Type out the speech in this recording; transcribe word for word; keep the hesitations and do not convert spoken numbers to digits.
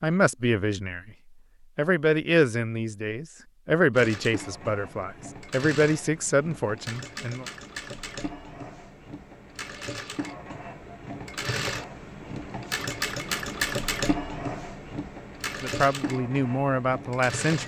I must be a visionary. Everybody is in these days. Everybody chases butterflies. Everybody seeks sudden fortune. And they probably knew more about the last century.